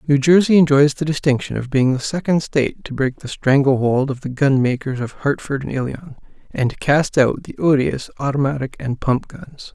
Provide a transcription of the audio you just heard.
New Jersey enjoys the distinction of being the second state to break the stranglehold of the gun makers of Hartford and Ilion, and to cast out the odious automatic and pump guns.